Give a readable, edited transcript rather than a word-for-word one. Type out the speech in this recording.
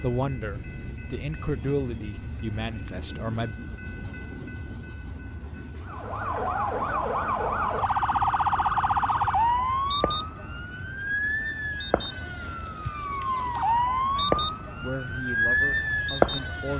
The wonder, the incredulity you manifest are my were he lover, husband, or